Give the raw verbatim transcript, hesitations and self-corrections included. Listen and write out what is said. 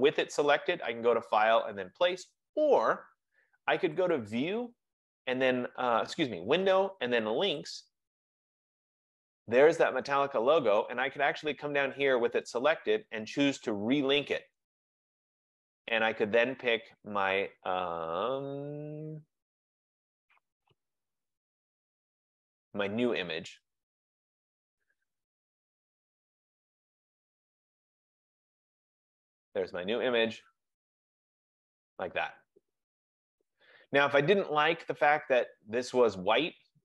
with it selected, I can go to File and then Place, or I could go to View and then, uh, excuse me, Window and then Links. There's that Metallica logo, and I could actually come down here with it selected and choose to relink it. And I could then pick my, um, my new image. There's my new image, like that. Now, if I didn't like the fact that this was white